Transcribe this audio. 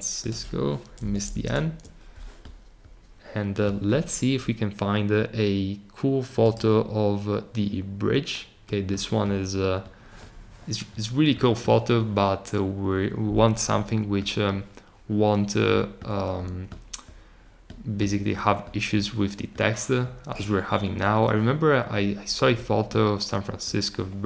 Cisco, missed the N. And let's see if we can find a cool photo of the bridge. Okay, this one is really cool photo, but we want something which won't basically have issues with the text as we're having now. I remember I saw a photo of San Francisco